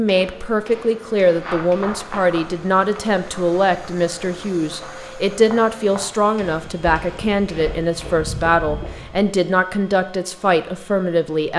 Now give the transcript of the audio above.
made perfectly clear that the Woman's Party did not attempt to elect Mr. Hughes. It did not feel strong enough to back a candidate in its first battle, and did not conduct its fight affirmatively